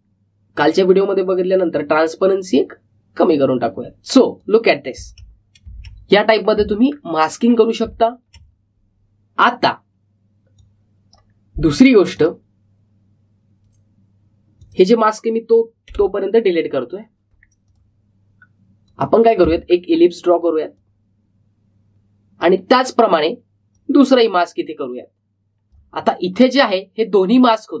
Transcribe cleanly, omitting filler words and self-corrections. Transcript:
कालच्या व्हिडिओमध्ये बघितल्यानंतर ट्रान्सपरन्सी कमी करून टाकूयात. So look at this. या टाईपमध्ये तुम्ही मास्किंग करू शकता. आता दुसरी गोष्ट, हे जे मास्क आहे मी तोपर्यंत डिलीट करतोय. आपण काय करूयात, एक इलिप्स ड्रॉ करूयात आणि त्याचप्रमाणे दुसराही मास्क इथे करूयात. आता इथे जे आहे हे दोन्ही मास्क होते.